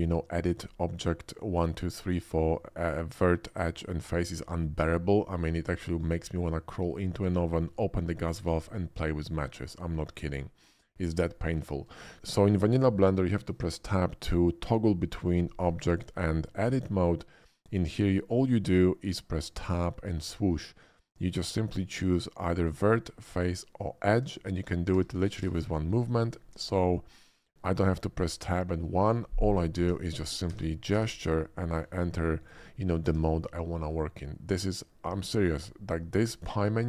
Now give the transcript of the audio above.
edit object 1, 2, 3, 4, vert, edge and face is unbearable. I mean, it actually makes me want to crawl into an oven, open the gas valve and play with matches. I'm not kidding. It's that painful. So in vanilla Blender, you have to press tab to toggle between object and edit mode. In here, all you do is press tab and swoosh. You just simply choose either vert, face or edge, and you can do it literally with one movement. So I don't have to press tab and 1. All I do is just simply gesture and I enter, the mode I want to work in. I'm serious, like this pie menu